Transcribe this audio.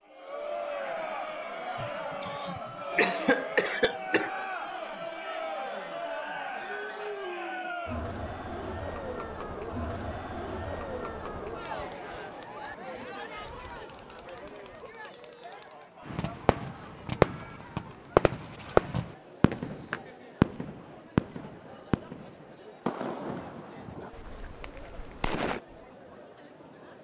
(no speech)